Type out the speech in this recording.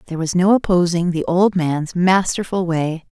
There was no opposing the old man's masterful way.